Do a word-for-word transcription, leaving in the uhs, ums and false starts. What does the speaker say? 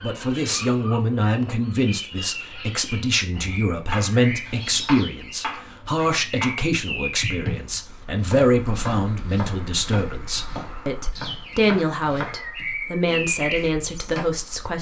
But for this young woman, I am convinced this expedition to Europe has meant experience, harsh educational experience, and very profound mental disturbance. Daniel Howitt, the man said in answer to the host's question.